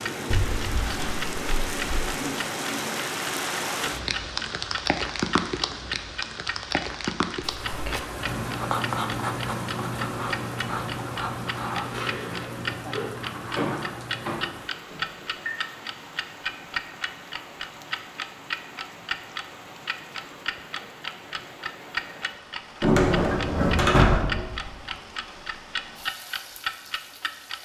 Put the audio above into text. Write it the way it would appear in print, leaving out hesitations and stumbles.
(no speech)